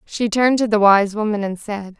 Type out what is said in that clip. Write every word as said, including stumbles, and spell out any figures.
She turned to the wise woman and said,